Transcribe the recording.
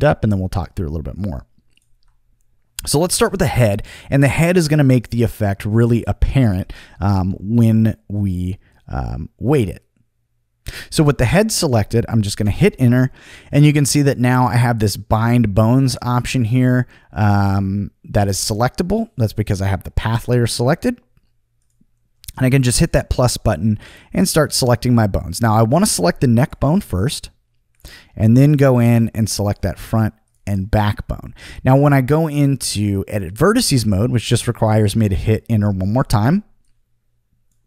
wrapped up, and then we'll talk through a little bit more. So let's start with the head, and the head is going to make the effect really apparent when we weight it. So with the head selected, I'm just going to hit enter, and you can see that now I have this bind bones option here that is selectable. That's because I have the path layer selected. And I can just hit that plus button and start selecting my bones. Now I want to select the neck bone first, and then go in and select that front and back bone. Now when I go into edit vertices mode, which just requires me to hit enter one more time,